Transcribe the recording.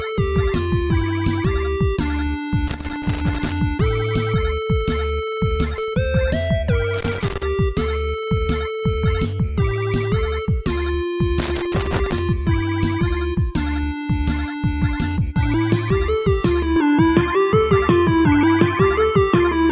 (no speech)